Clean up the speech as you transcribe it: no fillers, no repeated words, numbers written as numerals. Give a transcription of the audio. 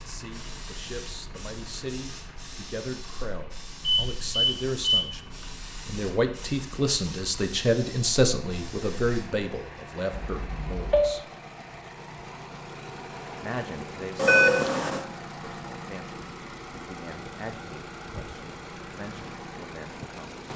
See the ships, the mighty city, the gathered crowd, all excited their astonishment, and their white teeth glistened as they chatted incessantly with a very babel of laughter and noise. Imagine today's situation. For example, began to agitate the question of prevention of romantic encounters.